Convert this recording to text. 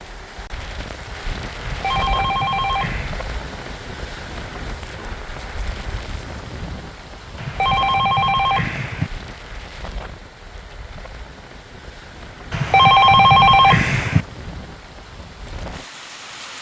(no speech)